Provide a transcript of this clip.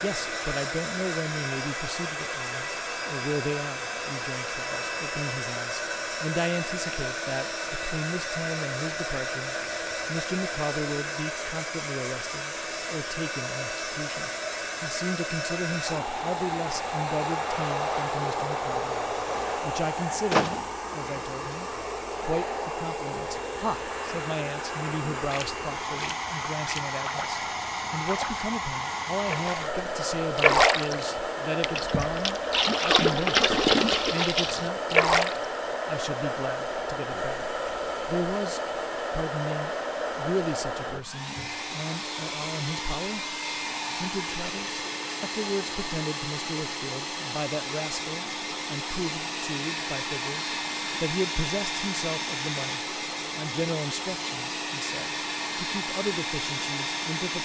Yes, but I don't know when they may be proceeded upon, or where they are, rejoined Charles, opening his eyes. And I anticipate that, between this time and his departure, Mr. Micawber will be constantly arrested, or taken in execution. He seemed to consider himself hardly less indebted to me than to Mr. Micawber, which I consider, as I told him, quite a compliment. Ha! said my aunt, knitting her brows thoughtfully, and glancing at Agnes. And what's become of him? All I have got to say about it is, that if it's gone, I can wait. And if it's not gone, I shall be glad to get it back. There was, pardon me, really such a person, and at all in his power? Hinted Traddles, afterwards pretended to Mr. Wickfield, by that rascal, and proved too, by figures, that he had possessed himself of the money, on general instructions, he said, to keep other deficiencies into the